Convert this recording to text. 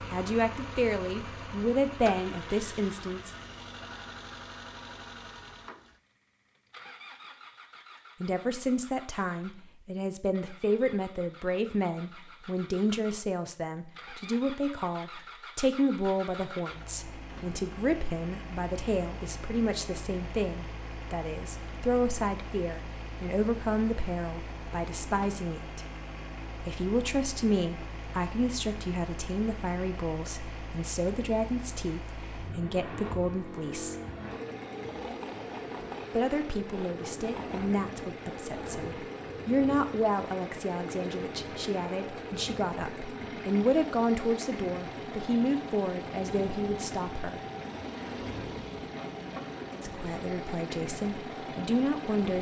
Had you acted fairly, you would have been, at this instant, and ever since that time it has been the favorite method of brave men, when danger assails them, to do what they call taking the bull by the horns, and to grip him by the tail is pretty much the same thing, that is, throw aside fear, and overcome the peril by despising it. If you will trust me, I can instruct you how to tame the fiery bulls, and sow the dragon's teeth, and get the golden fleece. But other people noticed it, and that's what upsets him. You're not well, Alexey Alexandrovitch, she added, and she got up, and would have gone towards the door, but he moved forward as though he would stop her. Quietly replied Jason. I do not wonder